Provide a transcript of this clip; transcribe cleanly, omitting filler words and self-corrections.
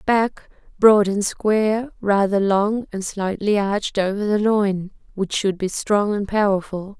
Back broad and square, rather long and slightly arched over the loin, which should be strong and powerful.